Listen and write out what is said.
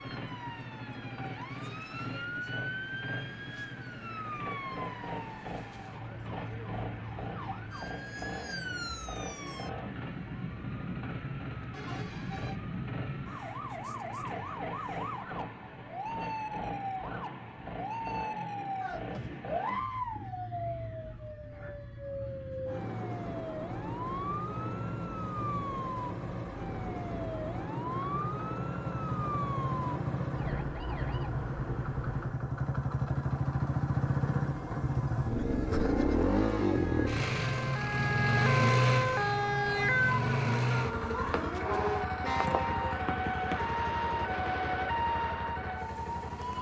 (no speech)